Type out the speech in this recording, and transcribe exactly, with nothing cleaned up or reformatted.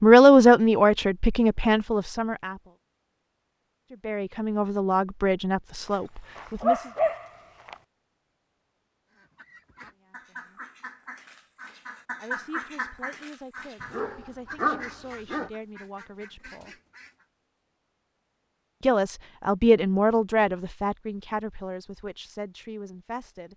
Marilla was out in the orchard picking a panful of summer apples. Mister Barry coming over the log bridge and up the slope, with Missus I received her as politely as I could, because I think she was sorry she dared me to walk a ridgepole. Gillis, albeit in mortal dread of the fat green caterpillars with which said tree was infested,